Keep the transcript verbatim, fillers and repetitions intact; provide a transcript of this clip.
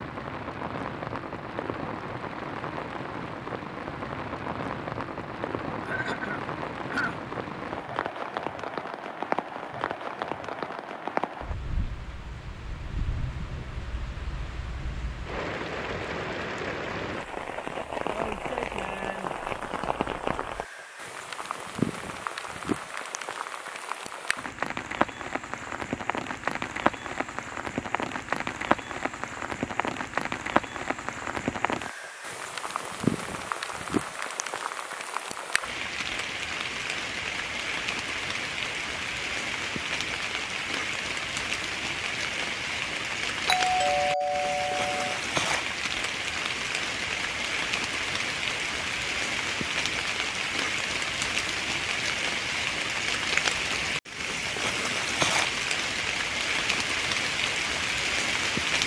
(no speech)